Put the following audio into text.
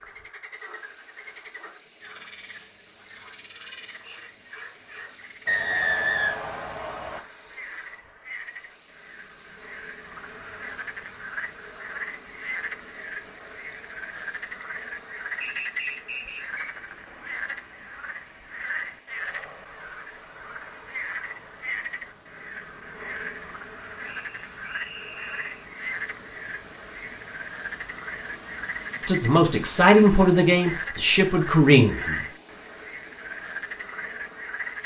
The most exciting part of the game, the ship would careen.